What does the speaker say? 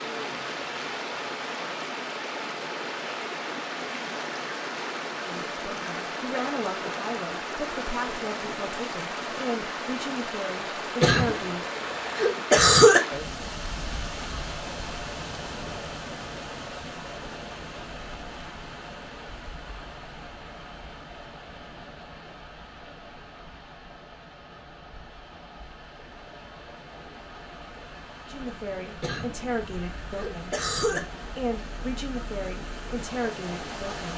Tiana left the highway, took the path towards the club kitchen, and, reaching the quarry, explored these. The ferry, interrogated Wilkins. And, reaching the ferry, interrogated Wilkins.